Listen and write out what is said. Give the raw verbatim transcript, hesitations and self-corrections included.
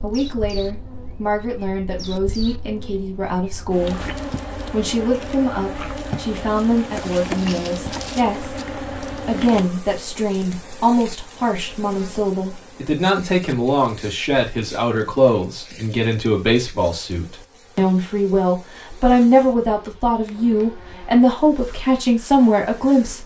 A week later, Margaret learned that Rosie and Katie were out of school. When she looked them up, she found them at work in the mills. Yes. Again, that strained, almost harsh monosyllable. It did not take him long to shed his outer clothes and get into a baseball suit. My own free will, but I'm never without the thought of you, and the hope of catching somewhere a glimpse